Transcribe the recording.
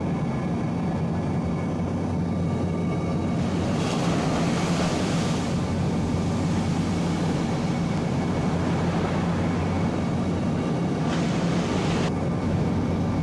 (no speech)